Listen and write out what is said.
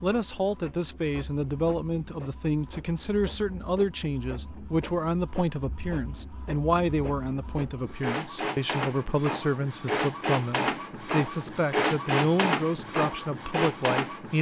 Let us halt at this phase in the development of the thing to consider certain other changes which were on the point of appearance, and why they were on the point of appearance. Over public servants has slipped from them. They suspect that the known gross corruption of public life